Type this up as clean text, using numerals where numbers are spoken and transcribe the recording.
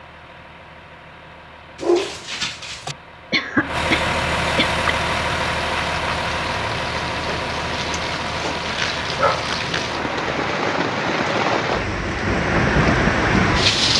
(no speech)